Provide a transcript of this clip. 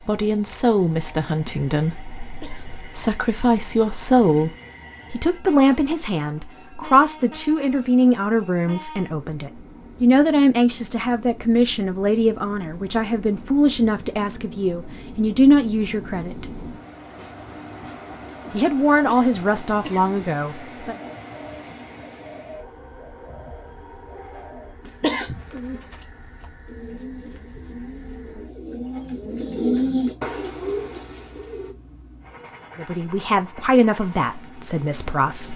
Body and soul, Mr. Huntingdon. Sacrifice your soul. He took the lamp in his hand, crossed the 2 intervening outer rooms, and opened it. You know that I am anxious to have that commission of Lady of Honor, which I have been foolish enough to ask of you, and you do not use your credit. He had worn all his rust off long ago, but... Liberty, we have quite enough of that, said Miss Pross.